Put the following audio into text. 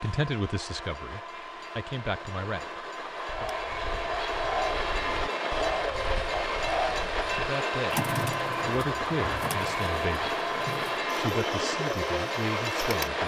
Contented with this discovery, I came back to my raft. That day, the weather cleared and the storm abated, so that the sea river waved and swelled.